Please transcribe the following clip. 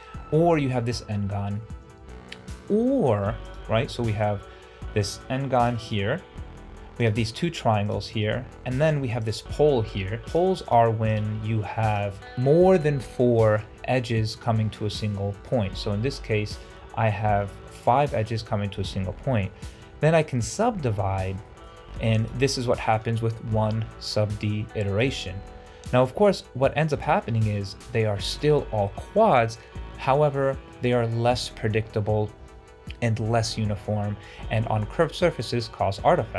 or you have this n-gon, or, right, so we have this n-gon here, we have these two triangles here, and then we have this pole here. Poles are when you have more than 4 edges coming to a single point. So in this case, I have 5 edges coming to a single point. Then I can subdivide, and this is what happens with 1 sub d iteration. Now, of course, what ends up happening is they are still all quads. However, they are less predictable and less uniform, and on curved surfaces cause artifacts.